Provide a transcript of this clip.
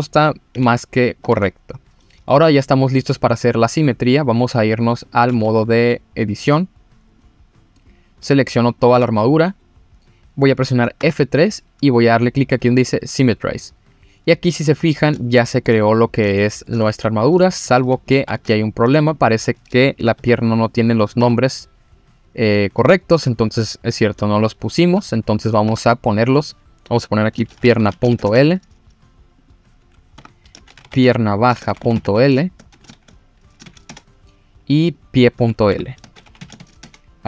está más que correcto. Ahora ya estamos listos para hacer la simetría. Vamos a irnos al modo de edición. Selecciono toda la armadura. Voy a presionar F3 y voy a darle clic aquí donde dice Symmetrize. Y aquí, si se fijan, ya se creó lo que es nuestra armadura, salvo que aquí hay un problema. Parece que la pierna no tiene los nombres correctos, entonces es cierto, no los pusimos. Entonces vamos a ponerlos. Vamos a poner aquí pierna.L, pierna baja.L y pie.L.